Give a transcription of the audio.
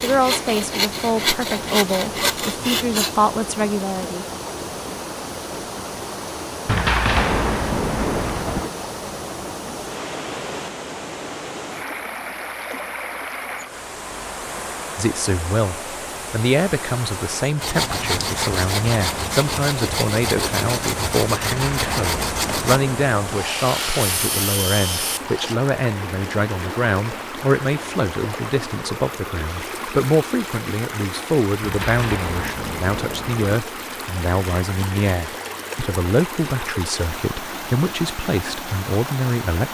The girl's face was a full, perfect oval, with features of faultless regularity. It soon will, and the air becomes of the same temperature as the surrounding air. Sometimes a tornado cloud will form a hanging cone, running down to a sharp point at the lower end, which lower end may drag on the ground, or it may float a little distance above the ground, but more frequently it moves forward with a bounding motion, now touching the earth and now rising in the air. Of a local battery circuit in which is placed an ordinary electric